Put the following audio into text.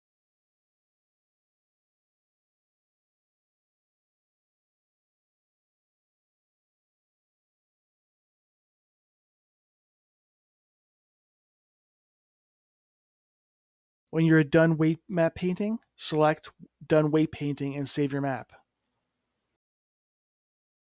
When you're done weight map painting, select Done Weight Painting and save your map.